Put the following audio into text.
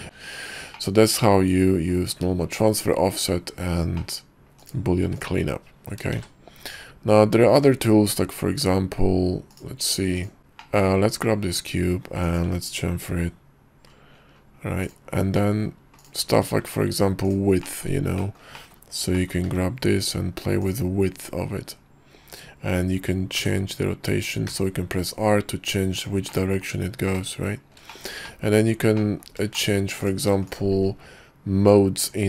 So that's how you use normal transfer offset and Boolean cleanup. Okay. Now there are other tools, like for example, let's see, let's grab this cube and let's chamfer it. All right, and then stuff like, for example, width, you know, so you can grab this and play with the width of it. And you can change the rotation, so you can press R to change which direction it goes, right? And then you can change, for example, modes in